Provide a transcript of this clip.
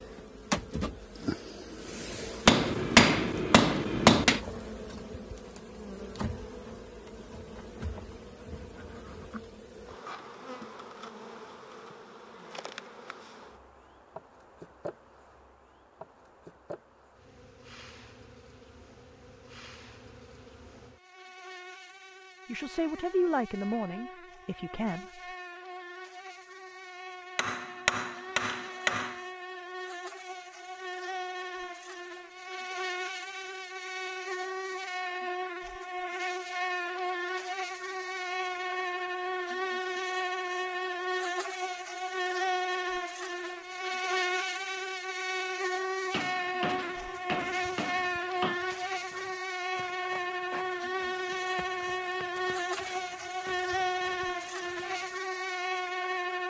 You shall say whatever you like in the morning, if you can.